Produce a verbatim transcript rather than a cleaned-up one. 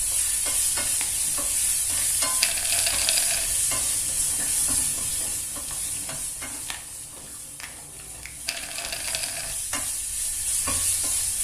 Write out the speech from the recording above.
(no speech)